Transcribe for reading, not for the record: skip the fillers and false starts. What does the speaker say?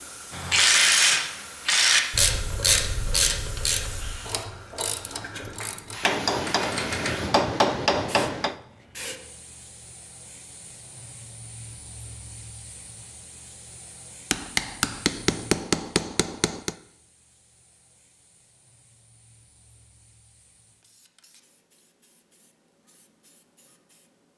(no speech)